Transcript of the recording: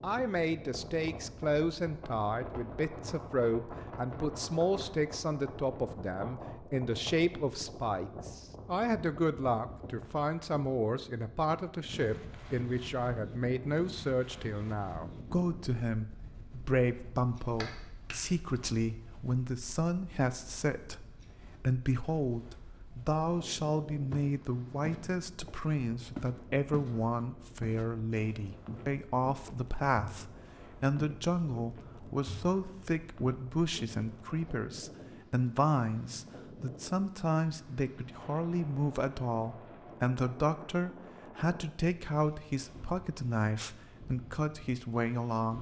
I made the stakes close and tight with bits of rope and put small sticks on the top of them in the shape of spikes. I had the good luck to find some oars in a part of the ship in which I had made no search till now. Go to him, brave Bumpo, secretly when the sun has set, and behold, thou shalt be made the whitest prince that ever won fair lady. Way off the path, and the jungle was so thick with bushes and creepers and vines that sometimes they could hardly move at all, and the doctor had to take out his pocket knife and cut his way along.